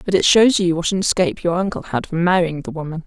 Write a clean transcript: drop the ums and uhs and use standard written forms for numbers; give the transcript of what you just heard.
but it shows you what an escape your uncle had from marrying the woman.